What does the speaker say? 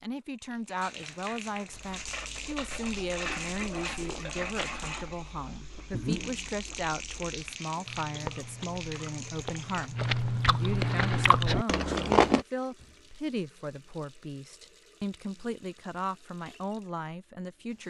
And if he turns out as well as I expect, he will soon be able to marry Lucy and give her a comfortable home. Her feet were stretched out toward a small fire that smoldered in an open hearth. When Beauty found herself alone, she began to feel pity for the poor beast. I seemed completely cut off from my old life and the future